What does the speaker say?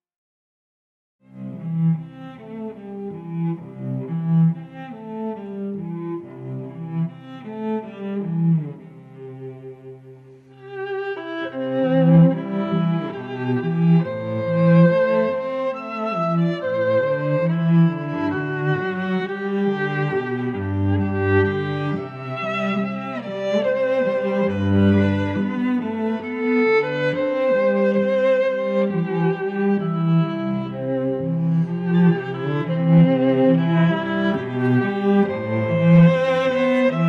(no speech)